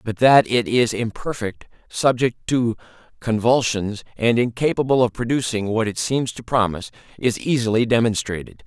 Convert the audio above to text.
but that it is imperfect, subject to convulsions, and incapable of producing what it seems to promise, is easily demonstrated.